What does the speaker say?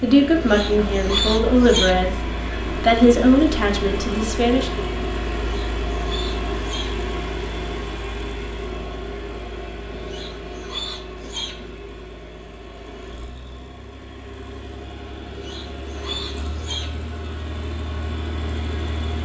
The Duke of Buckingham told Olivarez that his own attachment to the Spanish